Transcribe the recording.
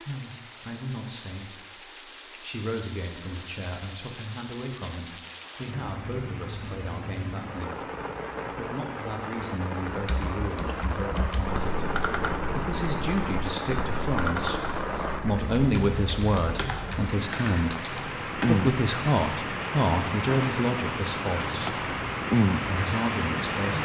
No, I will not say it." She rose again from her chair and took her hand away from him. "We have, both of us, played our game badly. But not for that reason will we both be ruined and her departed. It was his duty to stick to France, not only with his word and his hand, but with his heart which all his logic was false, and his arguments base